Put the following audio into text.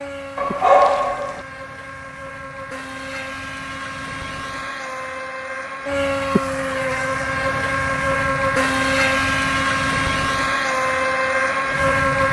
(no speech)